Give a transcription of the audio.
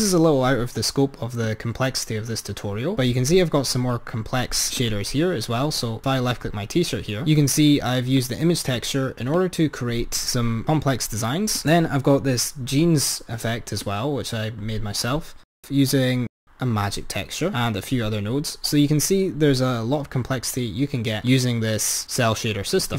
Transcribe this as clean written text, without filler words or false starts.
This is a little out of the scope of the complexity of this tutorial, but you can see I've got some more complex shaders here as well. So if I left click my t-shirt here, you can see I've used the image texture in order to create some complex designs. Then I've got this jeans effect as well, which I made myself using a magic texture and a few other nodes. So you can see there's a lot of complexity you can get using this cell shader system.